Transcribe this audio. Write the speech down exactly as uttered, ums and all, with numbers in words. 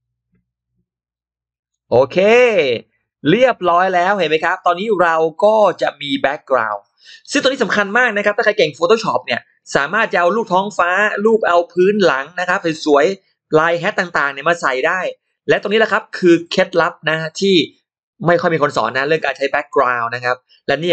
โอเคเรียบร้อยแล้วเห็นไหมครับตอนนี้เราก็จะมีแบ็กกราวด์ซึ่งตัวนี้สำคัญมากนะครับถ้าใครเก่ง Photoshop เนี่ยสามารถจะเอารูปท้องฟ้ารูปเอาพื้นหลังนะครับสวยๆลายแฮทต่างๆเนี่ยมาใส่ได้และตรงนี้แหละครับคือเคล็ดลับนะที่ไม่ค่อยมีคนสอนนะเรื่องการใช้แบ็กกราวด์นะครับและนี่